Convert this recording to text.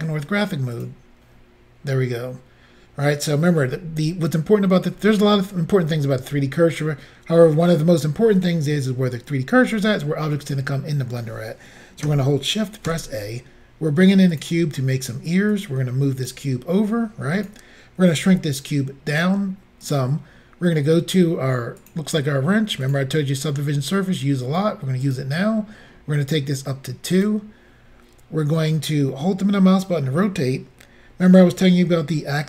and orthographic mode. There we go. All right, so remember, what's important about there's a lot of important things about the 3D cursor. However, one of the most important things is where the 3D cursor is at, is where objects tend to come into Blender at. So we're going to hold Shift, press A. We're bringing in a cube to make some ears. We're going to move this cube over, right? We're going to shrink this cube down some. We're going to go to our, looks like our wrench. Remember I told you subdivision surface, use a lot. We're going to use it now. We're going to take this up to 2. We're going to hold the middle mouse button to rotate. Remember I was telling you about the